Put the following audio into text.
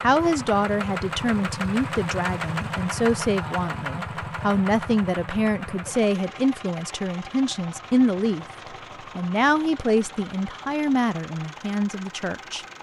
How his daughter had determined to meet the dragon and so save Wantley. How nothing that a parent could say had influenced her intentions in the least. And now he placed the entire matter in the hands of the church.